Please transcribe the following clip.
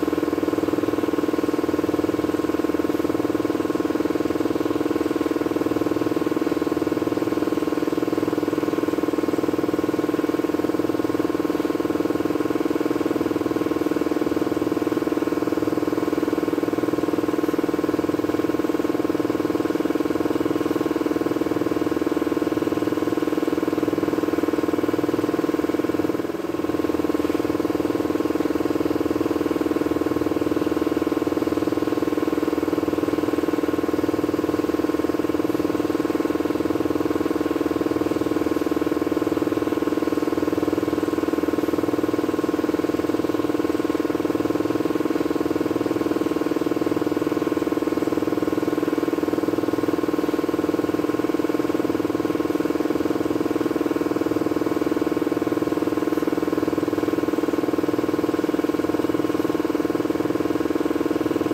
(no speech)